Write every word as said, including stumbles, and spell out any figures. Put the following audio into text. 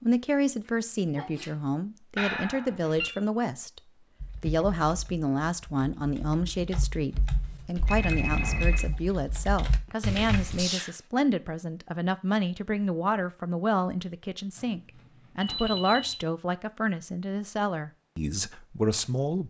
When the Careys had first seen their future home, they had entered the village from the west, the yellow house being the last one on the elm-shaded street, and quite on the outskirts of Beulah itself. Cousin Ann has made us a splendid present of enough money to bring the water from the well into the kitchen sink, and to put a large stove like a furnace into the cellar. These were a small